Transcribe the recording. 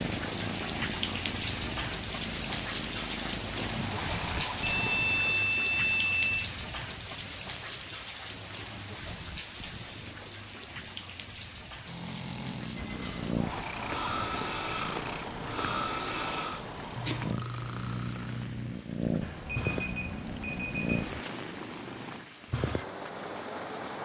(no speech)